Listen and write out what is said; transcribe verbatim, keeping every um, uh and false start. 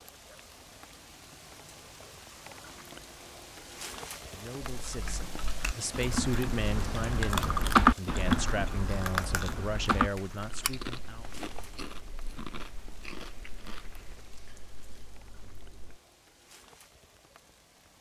Noble citizen. The space-suited man climbed in and began strapping down so that the rush of air would not sweep him out.